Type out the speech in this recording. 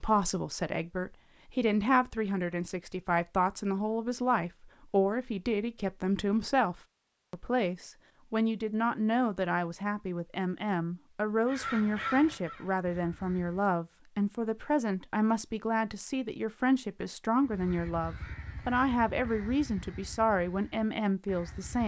"Possible," said Egbert. "He didn't have 365 thoughts in the whole of his life, or if he did he kept them to himself." "Your place, when you did not know that I was happy with M M , arose from your friendship rather than from your love, and for the present I must be glad to see that your friendship is stronger than your love; but I have every reason to be sorry when M M feels the same.